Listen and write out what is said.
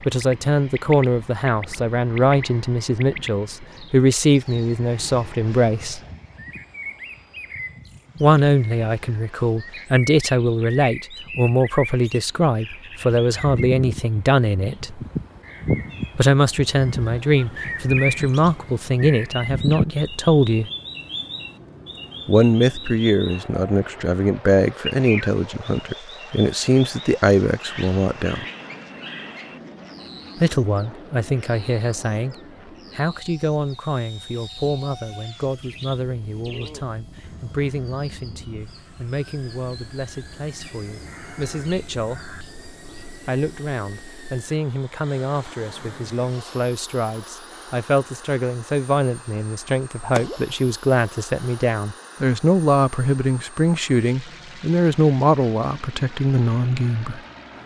but as I turned the corner of the house I ran right into Mrs. Mitchell's, who received me with no soft embrace. One only I can recall, and it I will relate, or more properly describe, for there was hardly anything done in it. But I must return to my dream, for the most remarkable thing in it I have not yet told you. 1 myth per year is not an extravagant bag for any intelligent hunter, and it seems that the ibex will not down. Little one, I think I hear her saying, how could you go on crying for your poor mother when God was mothering you all the time, and breathing life into you, and making the world a blessed place for you? Mrs. Mitchell? I looked round, and seeing him coming after us with his long slow strides, I fell to struggling so violently in the strength of hope that she was glad to set me down. There is no law prohibiting spring shooting, and there is no model law protecting the non-game bird.